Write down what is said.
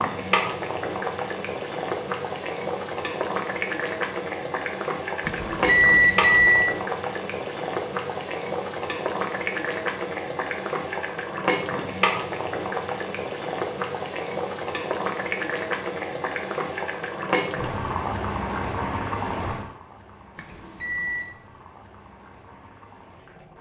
(no speech)